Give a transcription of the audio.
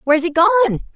Where's he gone?